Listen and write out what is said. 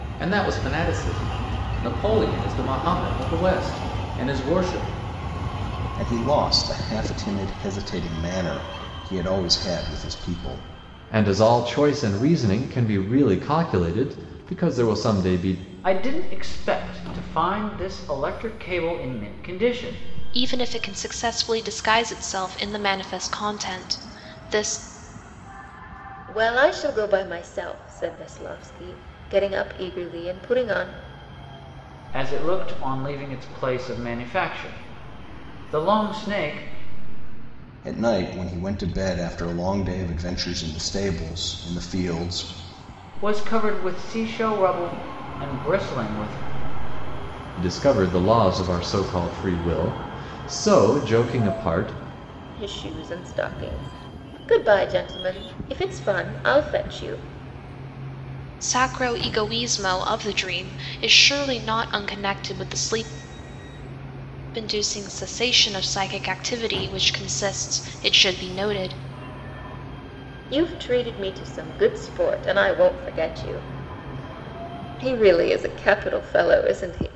And that was fanaticism. Napoleon is the Muhammad of the West, and his worship. And he lost the half-timid, hesitating manner he had always had with his people. And as all choice and reasoning can be really calculated, because there will someday be... I didn't expect to find this electric cable in mint condition. Even if it can successfully disguise itself in the manifest content, this... Well, I shall go by myself, said Veselovsky, getting up eagerly and putting on... As it looked on leaving its place of manufacture. The long snake... At night, when he went to bed after a long day of adventures in the stables, in the fields... was covered with seashell rubble and bristling with... He discovered the laws of our so-called free will. So, joking apart... His shoes and stockings. Goodbye, gentlemen. If it's fun, I'll fetch you. Sacro egoismo of the dream is surely not unconnected with the sleep-inducing cessation of psychic activity which consists, it should be noted. You've treated me to some good sport, and I won't forget you. He really is a capital fellow, isn't he?